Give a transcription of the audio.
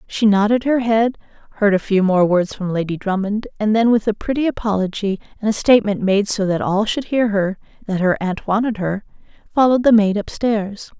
She nodded her head, heard a few more words from Lady Drummond, and then with a pretty apology and a statement made so that all should hear her, that her aunt wanted her, followed the maid upstairs.